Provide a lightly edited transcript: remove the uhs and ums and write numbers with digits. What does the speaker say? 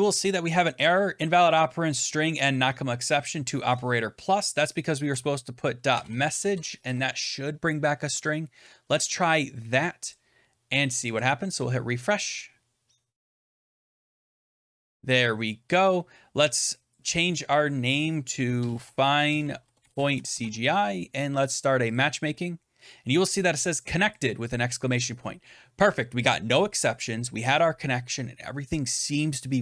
We'll see that we have an error, invalid operand string and Nakama exception to operator plus. That's because we were supposed to put .message and that should bring back a string. Let's try that and see what happens. So we'll hit refresh. There we go. Let's change our name to FinePointCGI and let's start a matchmaking. And you will see that it says connected with an exclamation point. Perfect. We got no exceptions. We had our connection and everything seems to be